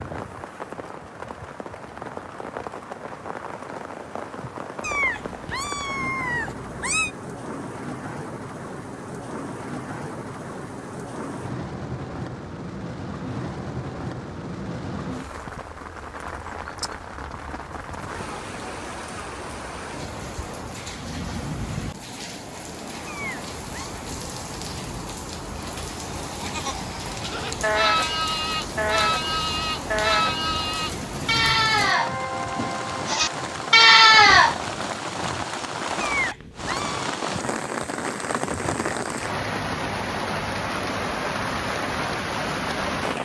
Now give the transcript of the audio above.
(no speech)